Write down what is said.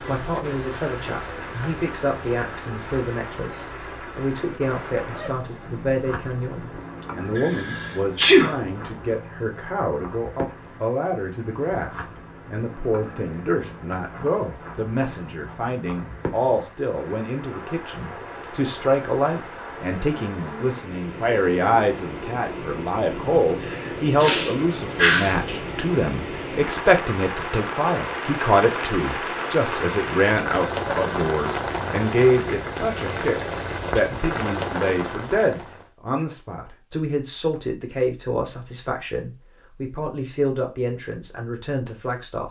My partner is a clever chap. He fixed up the axe and the silver necklace, and we took the outfit and started for the Verde Canyon. And the woman was trying to get her cow to go up a ladder to the grass, and the poor thing durst not go. The messenger, finding all still, went into the kitchen to strike a light, and taking the glistening fiery eyes of the cat for live coals, he held a lucifer match to them, expecting it to take fire. He caught it too, just as it ran out of doors, and gave it such a kick that Piggy lay for dead on the spot. So we had sorted the cave to our satisfaction. We partly sealed up the entrance and returned to Flagstaff.